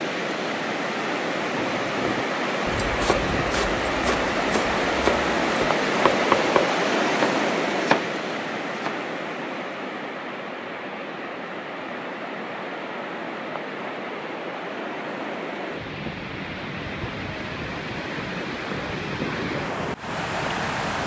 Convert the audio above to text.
(no speech)